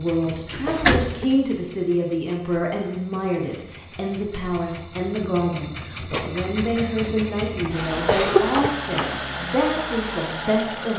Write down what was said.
world, travelers came to the city of the emperor and admired it, and the palace, and the garden. But when they heard the nightingale, they all said, "That is the best of